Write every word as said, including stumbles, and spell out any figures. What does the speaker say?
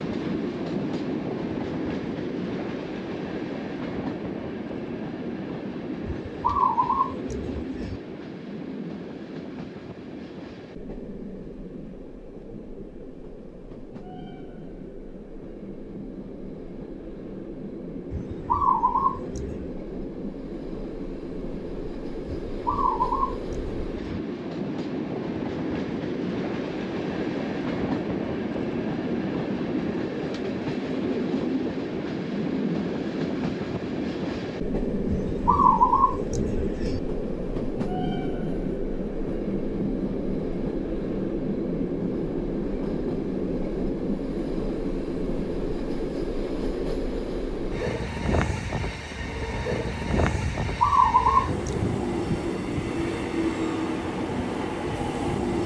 (no speech)